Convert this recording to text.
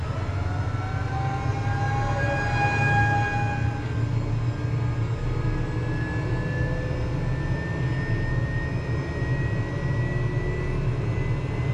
(no speech)